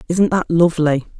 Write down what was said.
Isn't that lovely?